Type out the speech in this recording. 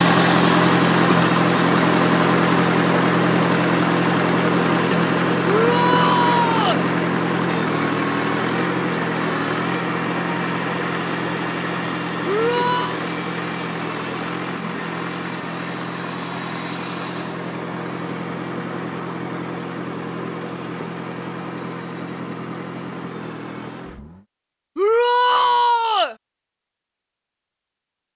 (no speech)